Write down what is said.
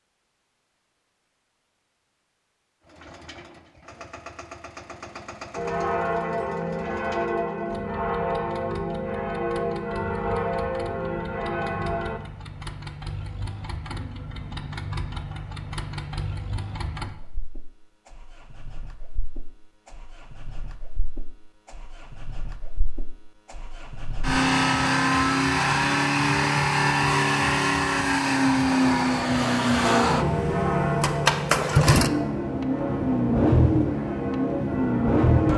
(no speech)